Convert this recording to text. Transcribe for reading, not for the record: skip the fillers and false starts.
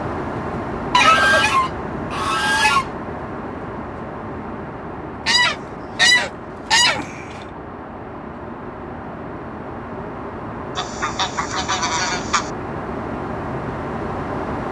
(no speech)